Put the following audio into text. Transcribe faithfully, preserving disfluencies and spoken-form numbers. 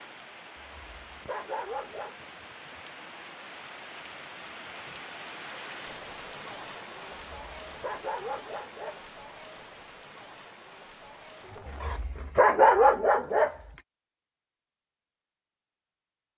(no speech)